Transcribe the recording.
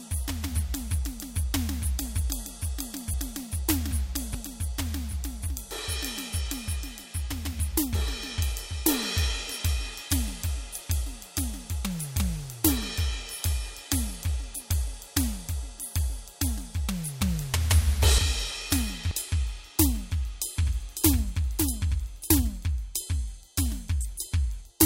(no speech)